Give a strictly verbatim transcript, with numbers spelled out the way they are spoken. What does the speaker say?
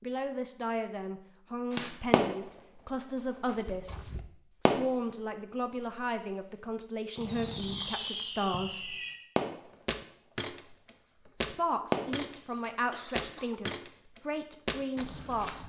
Below this diadem hung pendant clusters of other discs, swarmed like the globular hiving of the constellation Hercules' captured stars. Sparks leaped from my outstretched fingers, great green sparks